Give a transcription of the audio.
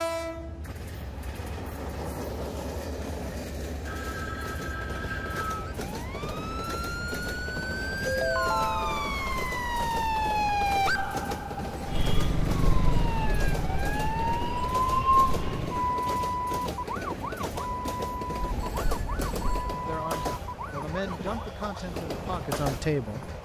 Dump the contents of the pockets on the table.